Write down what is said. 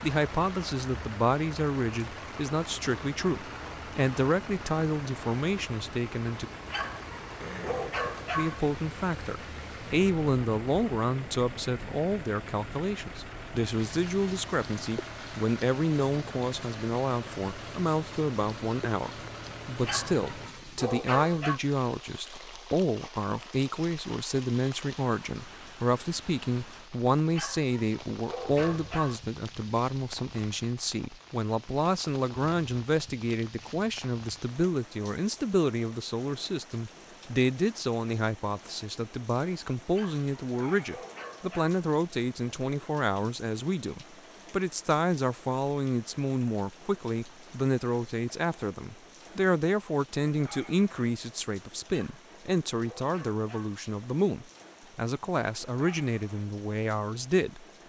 The hypothesis that the bodies are rigid is not strictly true, and directly tidal deformation is taken into the important factor, able in the long run to upset all their calculations. This residual discrepancy, when every known cause has been allowed for, amounts to about 1 hour. But still, to the eye of the geologist, all are of aqueous or sedimentary origin. Roughly speaking, one may say they were all deposited at the bottom of some ancient sea. When Laplace and Lagrange investigated the question of the stability or instability of the solar system, they did so on the hypothesis that the bodies composing it were rigid. The planet rotates in 24 hours as we do, but its tides are following its moon more quickly than it rotates after them. They are therefore tending to increase its rate of spin, and to retard the revolution of the moon. As a class originated in the way ours did,